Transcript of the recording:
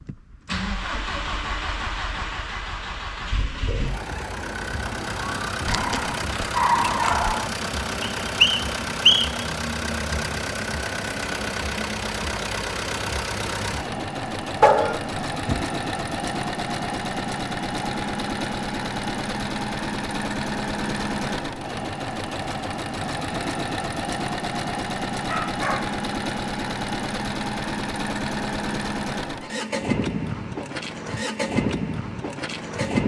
(no speech)